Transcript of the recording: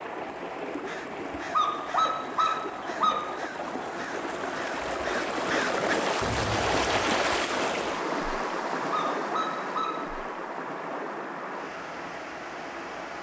(no speech)